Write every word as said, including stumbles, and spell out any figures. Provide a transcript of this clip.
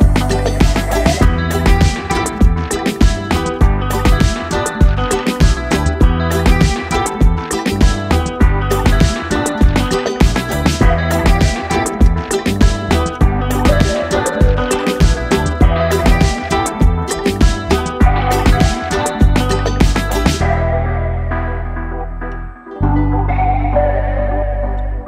(no speech)